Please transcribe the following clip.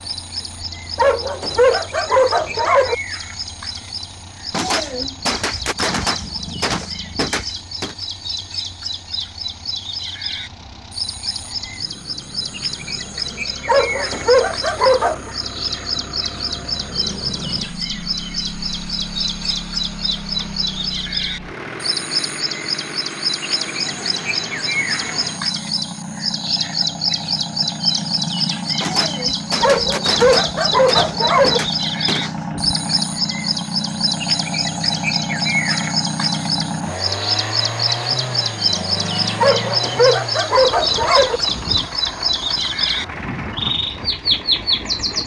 (no speech)